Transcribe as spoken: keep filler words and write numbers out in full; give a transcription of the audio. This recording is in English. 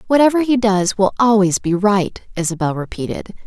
Whatever he does will always be right, Isabel repeated.